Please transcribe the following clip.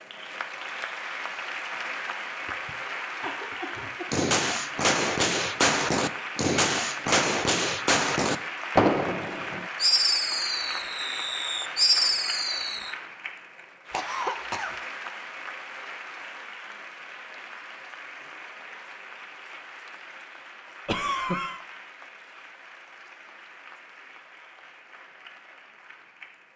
(no speech)